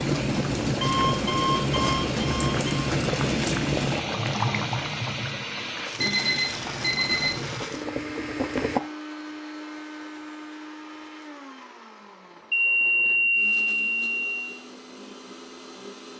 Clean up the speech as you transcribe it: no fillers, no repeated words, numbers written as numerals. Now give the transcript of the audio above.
(no speech)